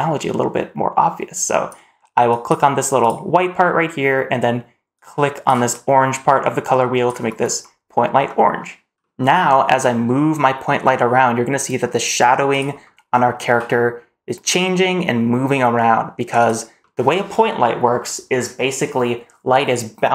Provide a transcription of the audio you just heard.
analogy a little bit more obvious. So I will click on this little white part right here and then click on this orange part of the color wheel to make this point light orange. Now, as I move my point light around, you're going to see that the shadowing on our character is changing and moving around, because the way a point light works is basically light is bouncing